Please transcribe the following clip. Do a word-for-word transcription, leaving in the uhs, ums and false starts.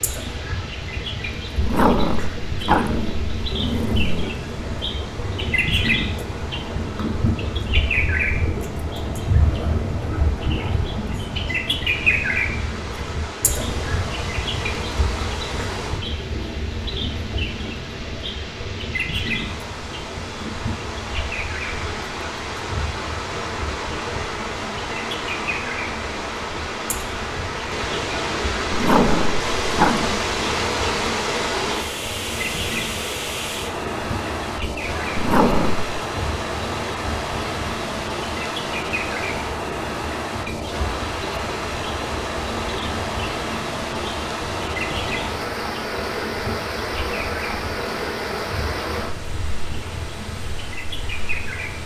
(no speech)